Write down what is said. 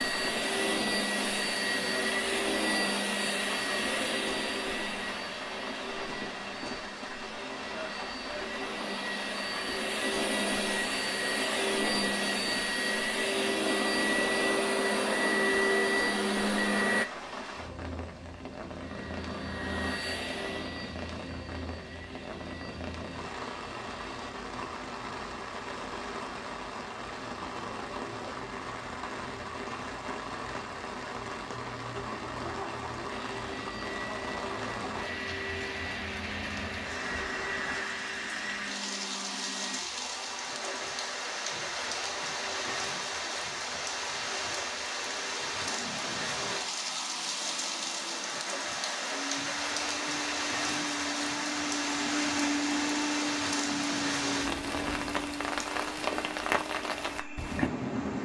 (no speech)